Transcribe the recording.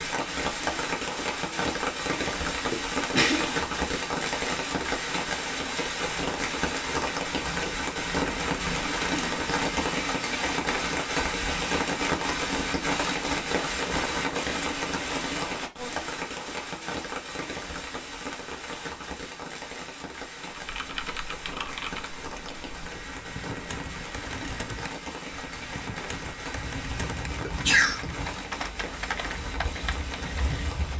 (no speech)